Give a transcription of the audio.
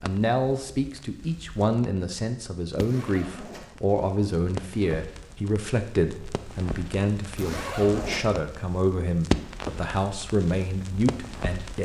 A knell speaks to each one in the sense of his own grief or of his own fear. He reflected and began to feel a cold shudder come over him, but the house remained mute and dead.